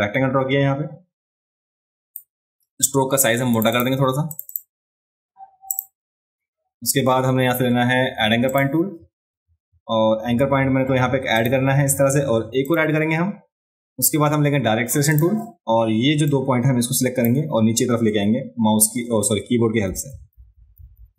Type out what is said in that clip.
Rectangle draw किया यहाँ पे, स्ट्रोक का साइज हम मोटा कर देंगे थोड़ा सा। उसके बाद हमने यहाँ से लेना है ऐड एंकर पॉइंट टूल, और एंकर पॉइंट मेरे को यहाँ पे ऐड करना है इस तरह से, और एक और ऐड करेंगे हम। उसके बाद हम लेंगे डायरेक्ट सिलेक्शन टूल, और ये जो 2 पॉइंट हम इसको सिलेक्ट करेंगे और नीचे तरफ लेके आएंगे माउस की कीबोर्ड की हेल्प से।